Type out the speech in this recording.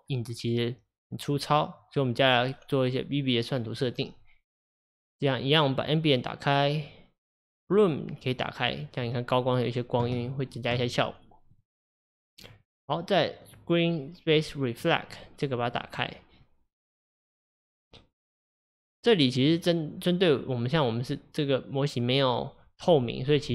影子其实很粗糙，所以我们接下来做一些 VB 的算图设定。这样一样，我们把 Ambient 打开 ，Bloom 可以打开，这样你看高光有一些光晕，会增加一些效果。好，在 Screen Space Reflect 这个把它打开。这里其实针对我们像我们是这个模型没有透明，所以其实